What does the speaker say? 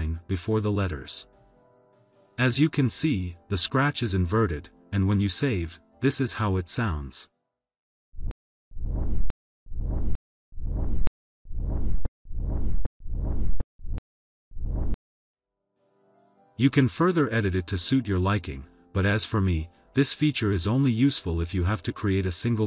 before the letters. As you can see, the scratch is inverted, and when you save, this is how it sounds. You can further edit it to suit your liking, but as for me, this feature is only useful if you have to create a single